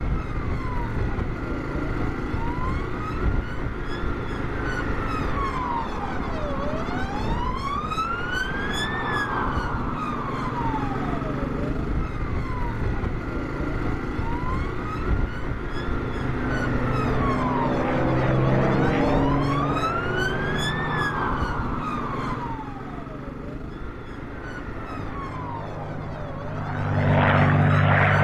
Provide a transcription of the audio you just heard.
(no speech)